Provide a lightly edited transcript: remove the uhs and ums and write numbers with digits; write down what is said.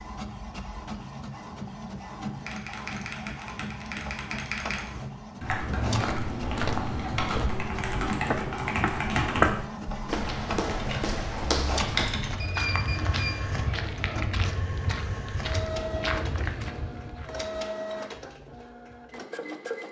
(no speech)